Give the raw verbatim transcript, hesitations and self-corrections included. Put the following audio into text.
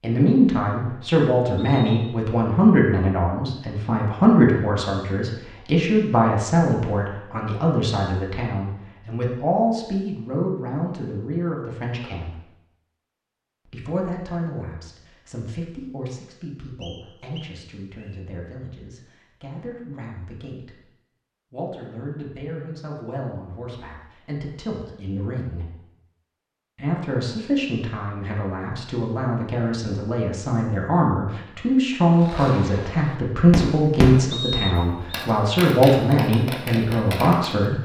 In the meantime, Sir Walter Manny, with one hundred men-at-arms and five hundred horse archers, issued by a sally-port on the other side of the town, and with all speed rode round to the rear of the French camp. Before that time elapsed, some fifty or sixty people, anxious to return to their villages, gathered round the gate. Walter learned to bear himself well on horseback, and to tilt in the ring. After a sufficient time had elapsed to allow the garrison to lay aside their armor, two strong parties attacked the principal gates of the town, while Sir Walter Manny and the Earl of Oxford